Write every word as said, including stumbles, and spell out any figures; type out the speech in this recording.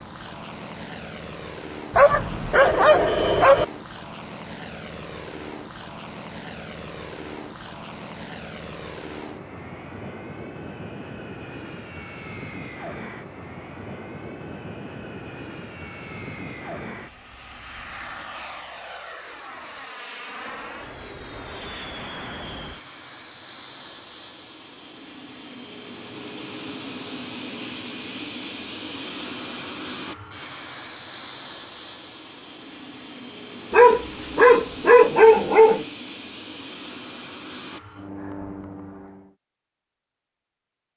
(no speech)